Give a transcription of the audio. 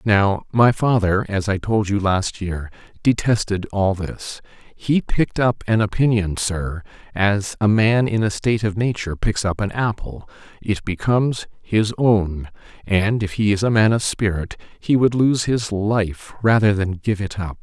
Now, my father, as I told you last year, detested all this. He picked up an opinion, sir, as a man in a state of nature picks up an apple. It becomes his own, and if he is a man of spirit, he would lose his life rather than give it up.